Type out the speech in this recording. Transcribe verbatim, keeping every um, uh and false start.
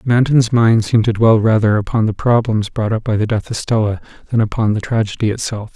Manton's mind seemed to dwell rather upon the problems brought up by the death of Stella than upon the tragedy itself.